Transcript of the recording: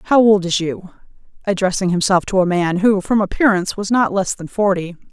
"How old is you?" addressing himself to a man who, from appearance, was not less than 40.